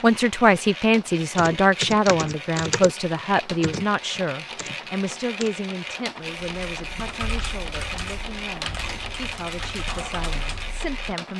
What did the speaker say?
Once or twice he fancied he saw a dark shadow on the ground close to the hut, but he was not sure, and was still gazing intently when there was a touch on his shoulder, and looking round, he saw the chief beside him. "Sent them from